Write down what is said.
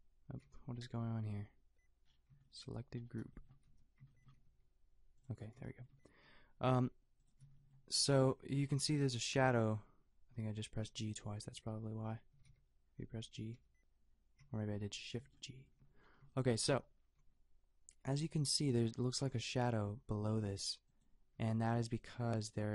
What is going on here? Selected group. Okay, there we go. So you can see there's a shadow. I think I just pressed G twice. That's probably why. If you press G, or maybe I did Shift G. Okay, so as you can see, it looks like a shadow below this, and that is because there